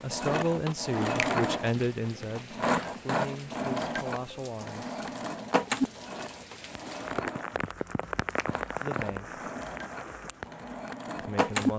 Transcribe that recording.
A struggle ensued, which ended in Zeb flinging his colossal arms to the bank, making the